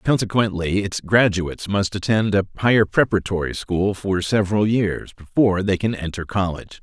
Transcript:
Consequently, its graduates must attend a higher preparatory school for several years before they can enter college.